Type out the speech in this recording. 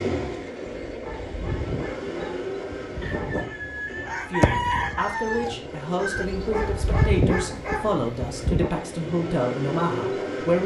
After which, a host of inquisitive spectators followed us to the Paxton Hotel in Omaha, where